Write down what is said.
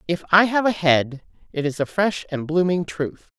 If I have a head, it is a fresh and blooming truth.